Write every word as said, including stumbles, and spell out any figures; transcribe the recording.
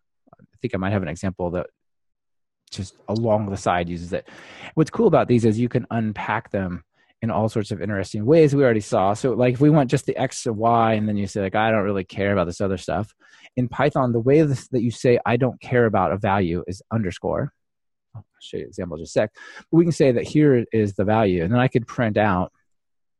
I think I might have an example that just along the side uses it. What's cool about these is you can unpack them in all sorts of interesting ways we already saw. So like if we want just the X to Y, and then you say like, I don't really care about this other stuff. In Python, the way this, that you say, I don't care about a value is underscore. I'll show you an example in just a sec. We can say that here is the value, and then I could print out